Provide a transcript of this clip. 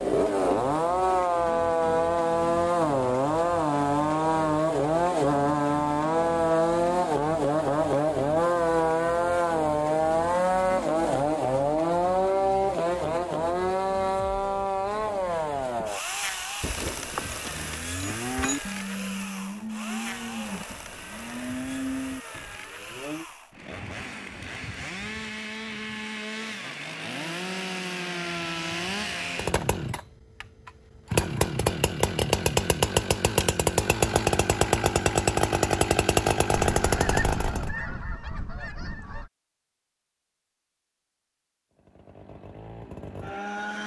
(no speech)